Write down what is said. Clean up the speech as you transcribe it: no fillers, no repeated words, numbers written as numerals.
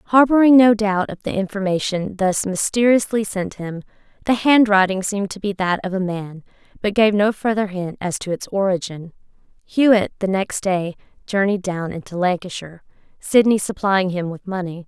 Harboring no doubt of the information thus mysteriously sent him, the handwriting seemed to be that of a man, but gave no further hint as to its origin. Hewitt, the next day, journeyed down into Lancashire, Sidney supplying him with money,